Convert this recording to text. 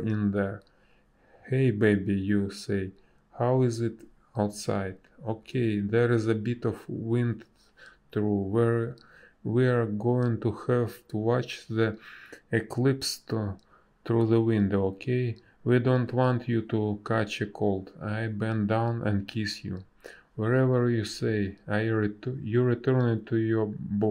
in there. Hey baby, you say, how is it outside? Okay, there is a bit of wind through where we are going to have to watch the eclipse through the window, okay? We don't want you to catch a cold. I bend down and kiss you. Wherever you say, you return it to your book.